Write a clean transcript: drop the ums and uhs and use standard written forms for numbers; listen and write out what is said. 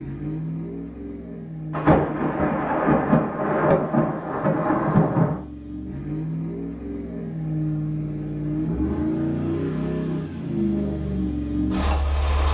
(no speech)